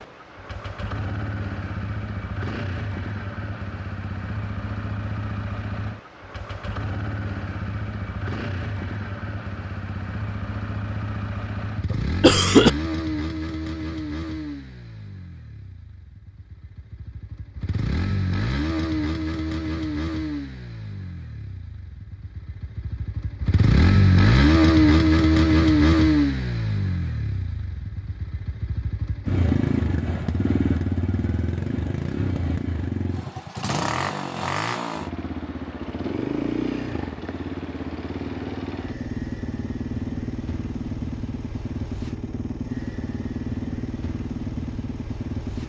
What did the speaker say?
(no speech)